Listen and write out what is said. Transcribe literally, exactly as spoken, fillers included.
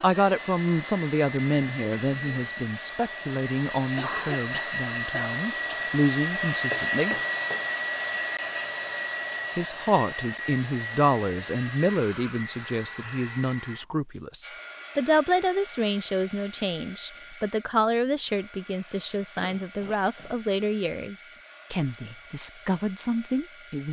I got it from some of the other men here that he has been speculating on the curb downtown, losing consistently. His heart is in his dollars, and Millard even suggests that he is none too scrupulous. The doublet of this reign shows no change, but the collar of the shirt begins to show signs of the rough of later years. Kennedy discovered something?